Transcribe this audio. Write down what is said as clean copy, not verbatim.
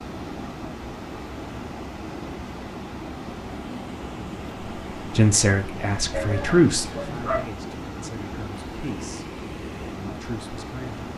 Genseric asked for a truce. The highest considered terms of peace, and the truce was granted.